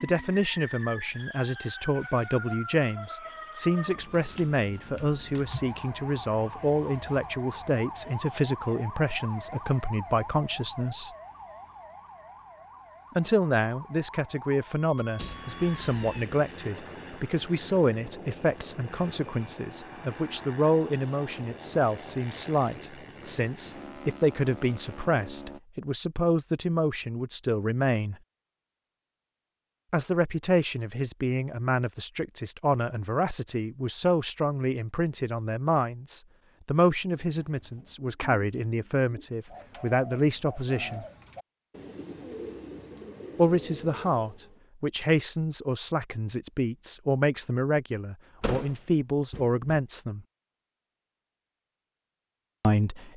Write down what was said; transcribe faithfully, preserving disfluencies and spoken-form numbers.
The definition of emotion, as it is taught by W. James, seems expressly made for us who are seeking to resolve all intellectual states into physical impressions accompanied by consciousness. Until now, this category of phenomena has been somewhat neglected, because we saw in it effects and consequences of which the role in emotion itself seems slight, since, if they could have been suppressed, it was supposed that emotion would still remain. As the reputation of his being a man of the strictest honour and veracity was so strongly imprinted on their minds, the motion of his admittance was carried in the affirmative, without the least opposition. Or it is the heart, which hastens or slackens its beats, or makes them irregular, or enfeebles or augments them. Mind